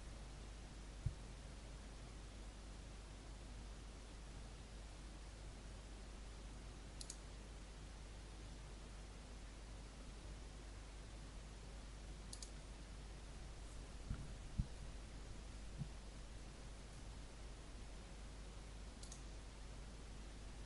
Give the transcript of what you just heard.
(no speech)